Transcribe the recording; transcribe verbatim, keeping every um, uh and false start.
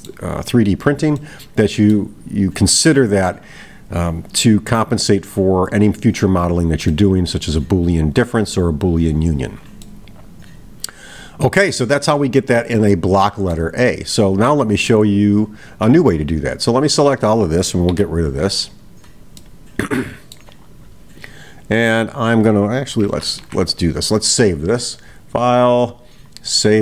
uh, three D printing, that you, you consider that um, to compensate for any future modeling that you're doing, such as a Boolean difference or a Boolean union. Okay, so that's how we get that in a block letter A. So now let me show you a new way to do that. So let me select all of this and we'll get rid of this. And I'm going to actually, let's let's do this. Let's save this file, save